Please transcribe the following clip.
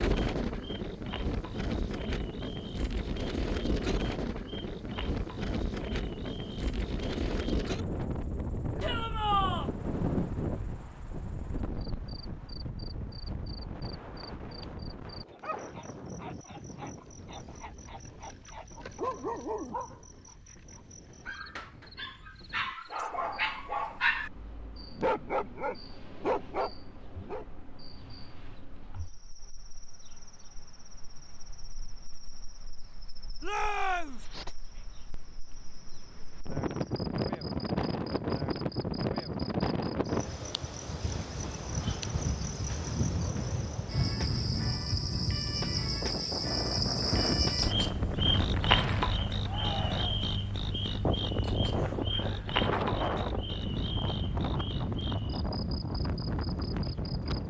(no speech)